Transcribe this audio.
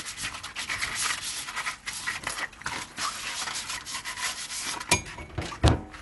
(no speech)